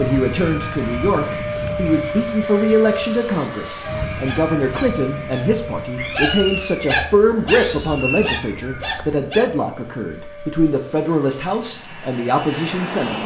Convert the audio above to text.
When he returned to New York, he was beaten for re-election to Congress, and Governor Clinton and his party retained such a firm grip upon the legislature that a deadlock occurred between the Federalist House and the opposition Senate.